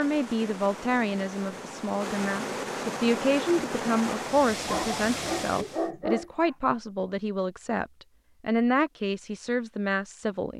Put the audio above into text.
may be the Voltaireanism of the small gamin. If the occasion to become a chorister presents itself, it is quite possible that he will accept, and in that case he serves the Mass civilly.